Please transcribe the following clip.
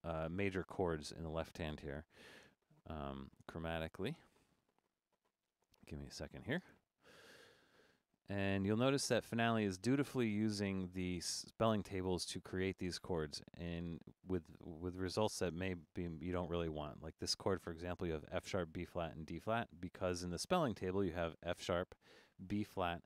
major chords in the left hand here chromatically. Give me a second here. And you'll notice that Finale is dutifully using the spelling tables to create these chords, and with results that maybe you don't really want. Like this chord, for example, you have F sharp, B flat, and D flat, because in the spelling table you have F sharp, B flat,